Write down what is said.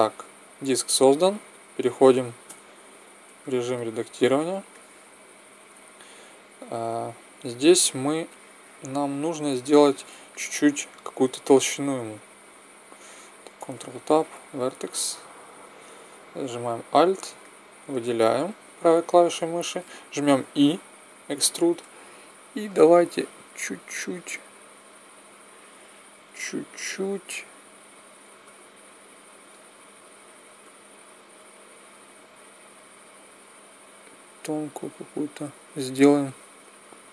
Так, диск создан. Переходим в режим редактирования. Здесь нам нужно сделать чуть-чуть какую-то толщину ему. Ctrl-Tab, Vertex. Нажимаем Alt, выделяем правой клавишей мыши, жмем I, Extrude. И давайте чуть-чуть тонкую какую-то сделаем